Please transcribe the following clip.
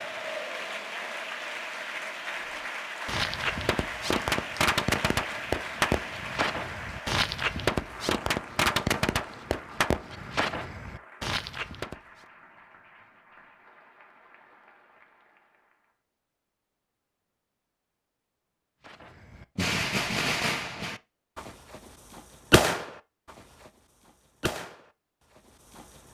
(no speech)